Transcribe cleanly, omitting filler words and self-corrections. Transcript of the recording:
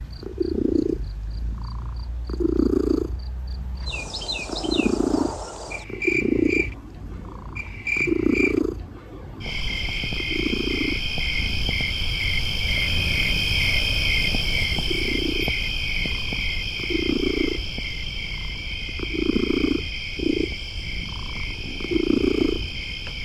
(no speech)